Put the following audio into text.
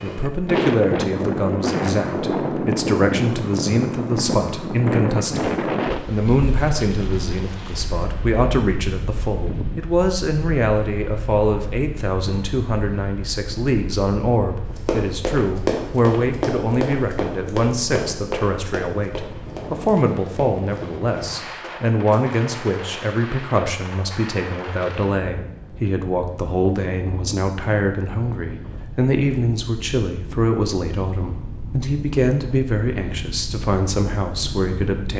The perpendicularity of the gun was exact, its direction to the zenith of the spot incontestable, and the moon passing to the zenith of the spot, we ought to reach it at the full. It was, in reality, a fall of 8,296 leagues on an orb, it is true, where weight could only be reckoned at 1/6 of terrestrial weight. A formidable fall, nevertheless, and one against which every precaution must be taken without delay. He had walked the whole day and was now tired and hungry, and the evenings were chilly, for it was late autumn, and he began to be very anxious to find some house where he could obtain